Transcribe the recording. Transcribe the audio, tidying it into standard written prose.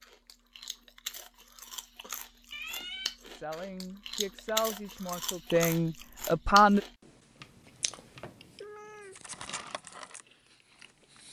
He excels each mortal thing upon the